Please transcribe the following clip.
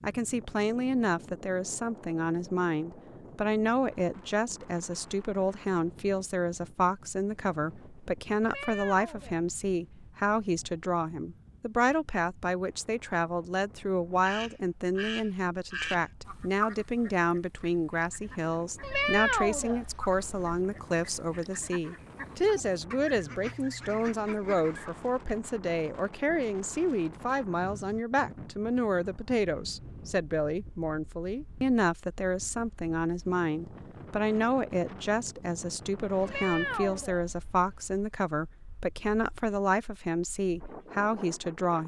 I can see plainly enough that there is something on his mind, but I know it just as a stupid old hound feels there is a fox in the cover, but cannot for the life of him see how he's to draw him. The bridle path by which they traveled led through a wild and thinly inhabited tract, now dipping down between grassy hills, now tracing its course along the cliffs over the sea. 'Tis as good as breaking stones on the road for 4 pence a day, or carrying seaweed 5 miles on your back to manure the potatoes, said Billy, mournfully. Enough that there is something on his mind, but I know it just as a stupid old hound feels there is a fox in the cover, but cannot for the life of him see how he's to draw him.